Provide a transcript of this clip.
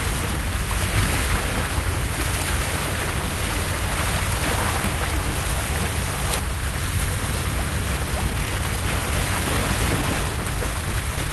(no speech)